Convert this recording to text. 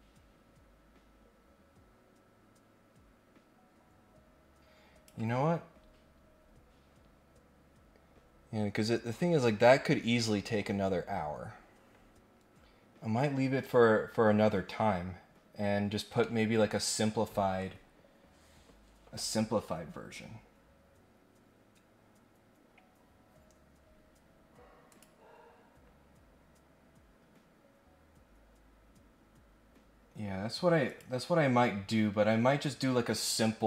You know what? Yeah, because the thing is, like, that could easily take another hour. I might leave it for another time and just put maybe like a simplified version. Yeah, that's what I might do, but I might just do like a simple